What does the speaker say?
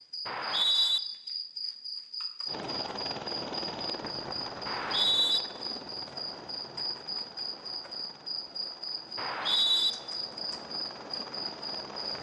(no speech)